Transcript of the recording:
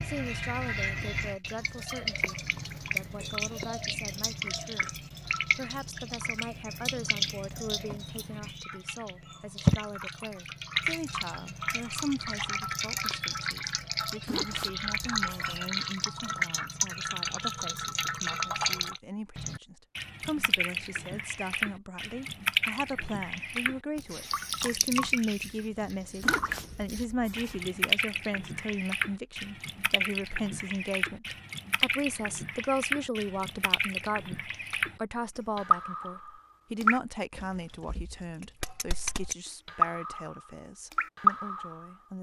Seeing the Strahler there gave her a dreadful certainty that what the little darky said might be true. Perhaps the vessel might have others on board who were being taken off to be sold, as the Strahler declared. Dear child, there are some traces of faultless features, which would receive nothing more than an indifferent glance while beside other faces which might not see with any pretensions. Come, Sibylla, she said, starting up brightly. I have a plan. Will you agree to it? He has commissioned me to give you that message, and it is my duty, Lizzie, as your friend, to tell you my conviction that he repents his engagement. At recess, the girls usually walked about in the garden, or tossed a ball back and forth. He did not take kindly to what he termed those skittish, sparrow-tailed affairs. Mental joy, and